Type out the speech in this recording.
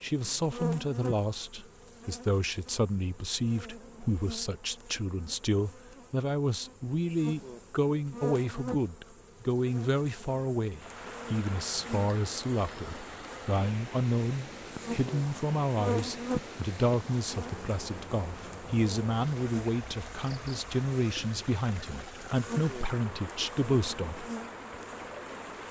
She was softened at the last, as though she had suddenly perceived we were such children still, that I was really going away for good, going very far away, even as far as Sulaco, lying unknown, hidden from our eyes in the darkness of the placid Gulf. He is a man with the weight of countless generations behind him, and no parentage to boast of.